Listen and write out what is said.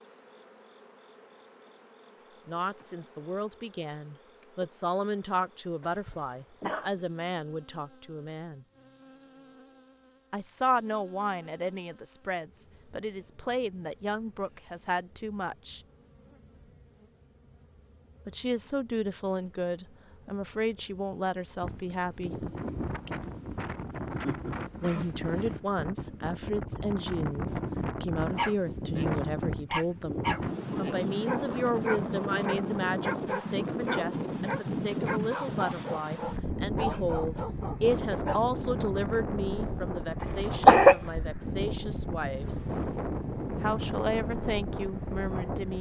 Not since the world began, but Solomon talked to a butterfly as a man would talk to a man. I saw no wine at any of the spreads, but it is plain that young Brooke has had too much. But she is so dutiful and good, I'm afraid she won't let herself be happy. Then he turned at once, Afrits and Djinns came out of the earth to do whatever he told them. But by means of your wisdom I made the magic for the sake of a jest and for the sake of a little butterfly, and behold, it has also delivered me from the vexations of my vexatious wives. How shall I ever thank you? Murmured Demi.